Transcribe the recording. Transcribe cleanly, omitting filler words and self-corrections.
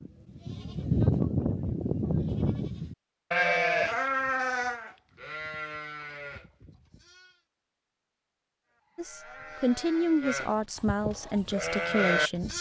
Continuing his odd smiles and gesticulations.